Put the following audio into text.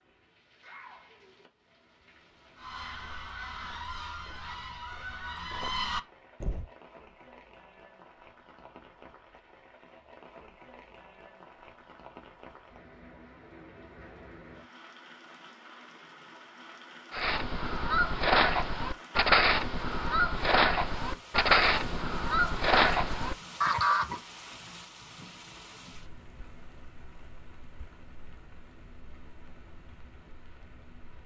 (no speech)